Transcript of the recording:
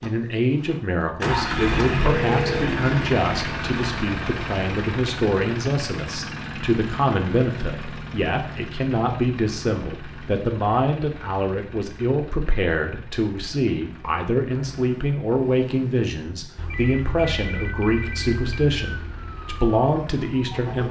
In an age of miracles, it would perhaps be unjust to dispute the claim of the historian Zosimus to the common benefit. Yet it cannot be dissembled that the mind of Alaric was ill prepared to receive, either in sleeping or waking visions, the impression of Greek superstition, which belonged to the Eastern Empire.